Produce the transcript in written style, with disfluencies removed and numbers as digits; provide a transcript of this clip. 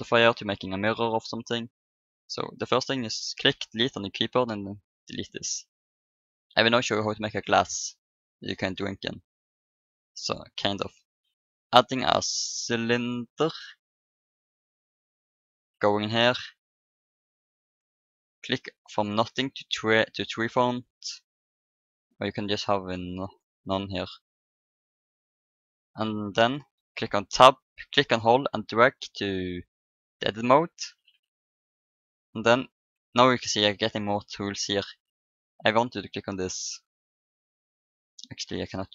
fire to making a mirror of something. So the first thing is click delete on the keyboard and then delete this. I will now show you how to make a glass you can drink in. So kind of adding a cylinder, going in here, click from nothing to tree font, or you can just have none here. And then click on tab, click and hold and drag to the edit mode. And then now you can see I'm getting more tools here. I want you to click on this. Actually I cannot